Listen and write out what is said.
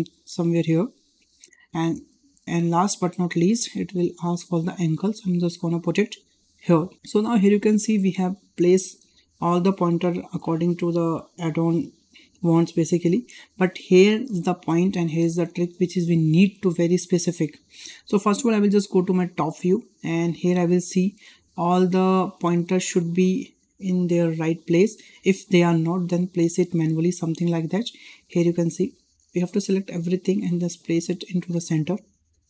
somewhere here, and last but not least it will ask for the ankle, so I'm just gonna put it here. So now here you can see we have placed all the pointer according to the add-on wants basically, but here is the point and here is the trick which is we need to very specific. So first of all I will just go to my top view, and here I will see all the pointers should be in their right place. If they are not, then place it manually, something like that. Here you can see we have to select everything and just place it into the center.